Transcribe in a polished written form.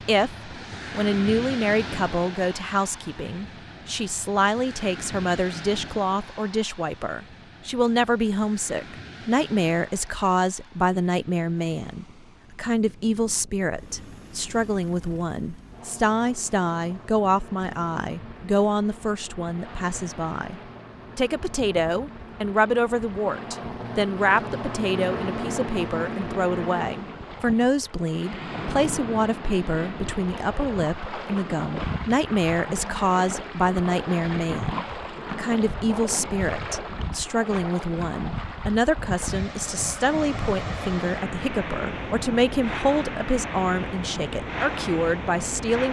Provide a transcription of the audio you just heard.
If, when a newly married couple go to housekeeping, she slyly takes her mother's dishcloth or dish wiper, she will never be homesick. Nightmare is caused by the nightmare man, a kind of evil spirit, struggling with one. Sty, sty, go off my eye, go on the first one that passes by. Take a potato and rub it over the wart, then wrap the potato in a piece of paper and throw it away. For nosebleed, place a wad of paper between the upper lip and the gum. Nightmare is caused by the nightmare man, a kind of evil spirit, struggling with one. Another custom is to steadily point a finger at the hiccuper, or to make him hold up his arm and shake it, are cured by stealing